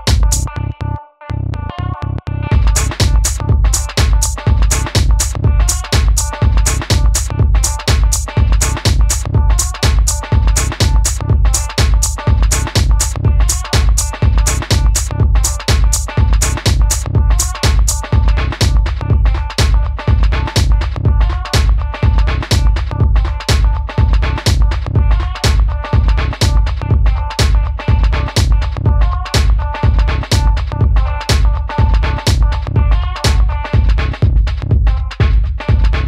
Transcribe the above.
(no speech)